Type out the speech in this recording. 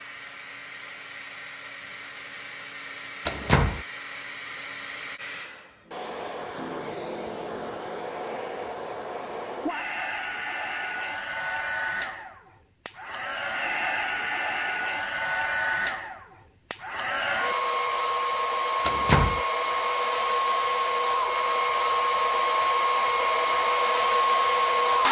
(no speech)